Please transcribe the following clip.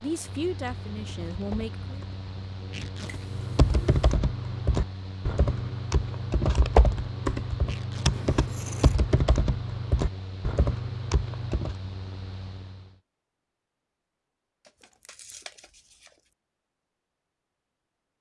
These few definitions will make